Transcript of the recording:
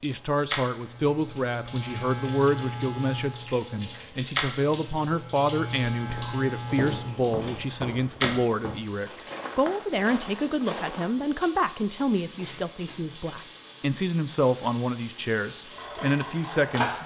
Ishtar's heart was filled with wrath when she heard the words which Gilgamesh had spoken, and she prevailed upon her father Anu to create a fierce bull which she sent against the Lord of Erech. Go over there and take a good look at him, then come back and tell me if you still think he is black. And seated himself on one of these chairs. And in a few seconds